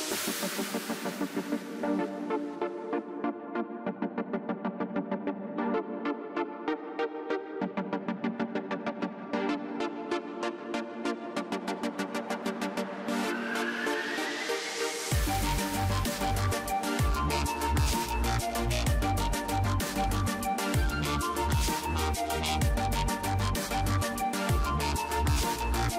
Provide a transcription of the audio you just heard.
(no speech)